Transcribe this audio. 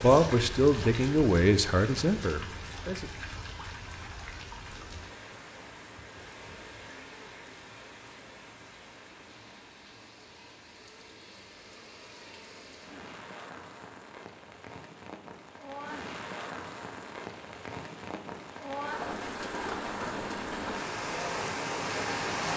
Bob was still digging away as hard as ever.